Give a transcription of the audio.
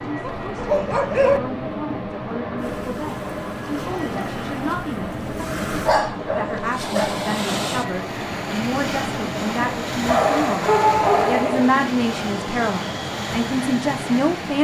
That her absence would then be discovered, and more desperate than that which he had seen. Yet his imagination is paralyzed, and can suggest no fancy